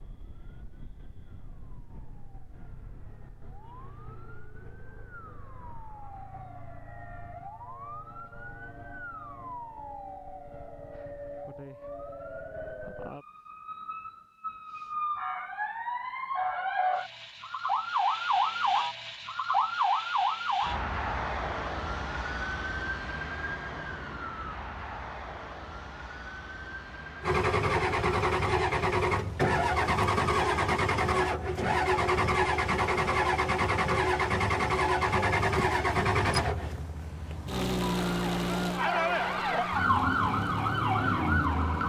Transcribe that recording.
(no speech)